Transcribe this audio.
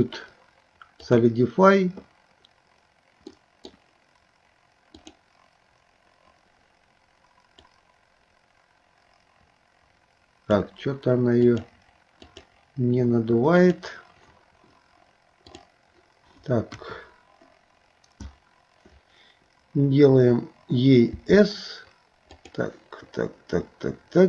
Solidify. Так, что-то она ее не надувает. Так. Делаем ей S. Так.